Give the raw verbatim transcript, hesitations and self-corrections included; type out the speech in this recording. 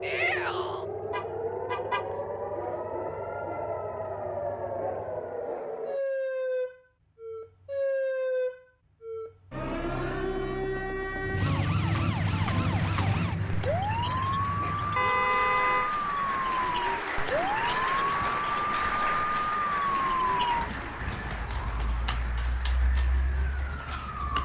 Ew.